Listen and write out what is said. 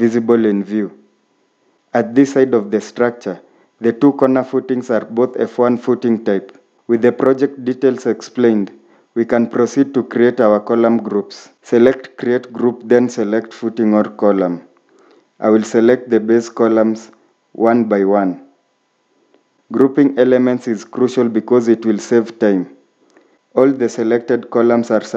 visible in view. At this side of the structure, the two corner footings are both F1 footing type. With the project details explained, we can proceed to create our column groups. Select Create Group, then select Footing or Column. I will select the base columns one by one. Grouping elements is crucial because it will save time. All the selected columns are